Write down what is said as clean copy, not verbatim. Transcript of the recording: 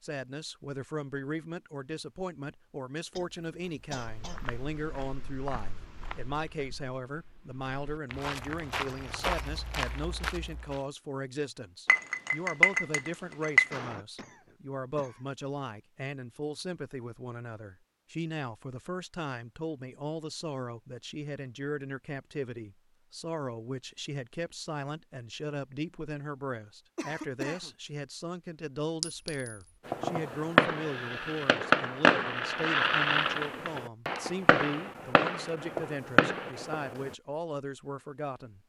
Sadness, whether from bereavement or disappointment or misfortune of any kind, may linger on through life. In my case, however, the milder and more enduring feeling of sadness had no sufficient cause for existence. You are both of a different race from us. You are both much alike and in full sympathy with one another. She now, for the first time, told me all the sorrow that she had endured in her captivity, sorrow which she had kept silent and shut up deep within her breast. After this, she had sunk into dull despair. She had grown familiar with horrors and lived in a state of unnatural calm. It seemed to be the one subject of interest, beside which all others were forgotten.